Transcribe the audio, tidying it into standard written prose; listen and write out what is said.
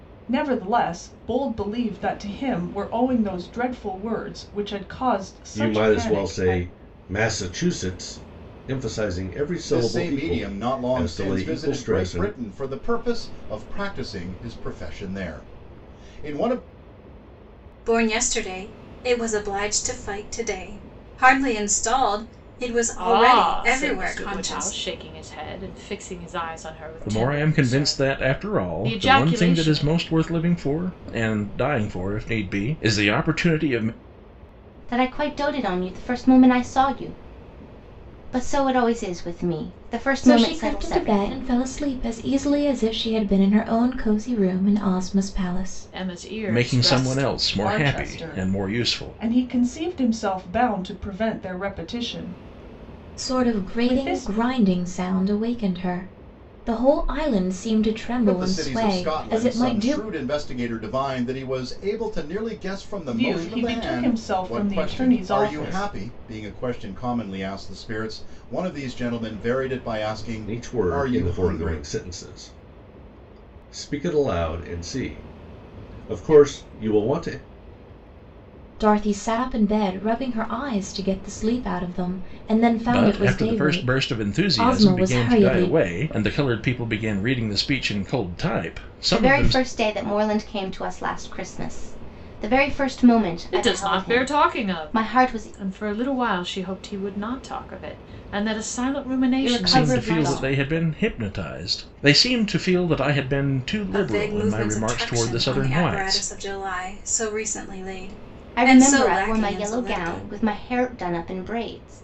Nevertheless, Bold believed that to him were owing those dreadful words which had caused such panic. You might as well say Massachusetts, emphasizing every syllable equally. The same medium not long since visited Great Britain for the purpose of practicing his profession there. Born yesterday, it was obliged to fight today. Hardly installed, it was already everywhere conscious. Shaking his head and fixing his eyes on her with the more I am convinced that, after all, the one thing that is most worth living for, and dying for if need be, is the opportunity of... That I quite doted on you the first moment I saw you. But so it always is with me. The first moment settles everything. So she crept into bed and fell asleep as easily as if she had been in her own cozy room in Ozma's palace. Emma's ears making someone else more happy and more useful. And he conceived himself bound to prevent their repetition. Sort of grating, grinding sound awakened her. The whole island seemed to tremble and sway, as it might do. Shrewd investigator divined that he was able to nearly guess from the motion of the hand himself from the attorney's office. Are you happy? Being a question commonly asked the spirits, one of these gentlemen varied it by asking, each word are you in the foregoing sentences. Speak it aloud and see. Of course, you will want to... Dorothy sat up in bed, rubbing her eyes to get the sleep out of them, and then found it was after daybreak. The first burst of enthusiasm began to die away, and the colored people began reading the speech in cold type. The very first day that Moreland came to us last Christmas. The very first moment it does not bear talking of. My heart was... And for a little while she hoped he would not talk of it, and that a silent rumination seemed to feel that they had been hypnotized. They seemed to feel that I had been too liberal in my remarks toward the Southern Whites. Of July, so recently laid. I remember I wore my yellow gown with my hair done up in braids.